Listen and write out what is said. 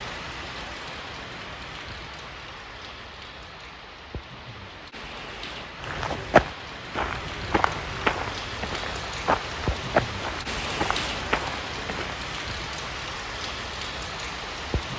(no speech)